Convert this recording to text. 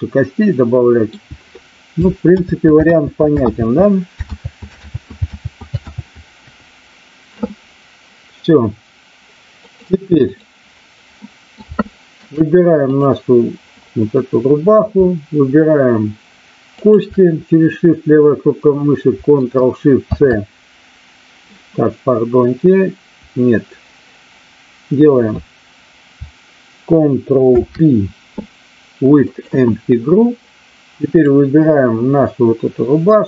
костей добавлять. Ну, в принципе, вариант понятен, да? Все. Теперь выбираем нашу вот эту рубаху, выбираем кости через Shift, левая кнопка мыши, Ctrl-Shift-C. Так, пардоньте, нет. Делаем Ctrl-P, Width and Figure. Теперь выбираем нашу вот эту рубашку.